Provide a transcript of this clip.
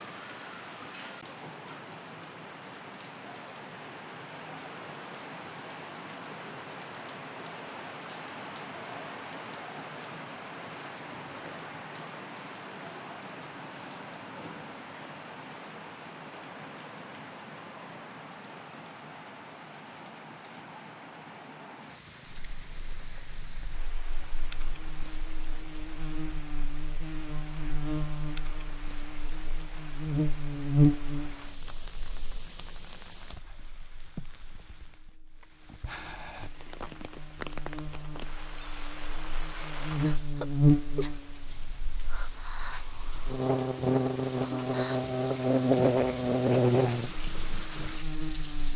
(no speech)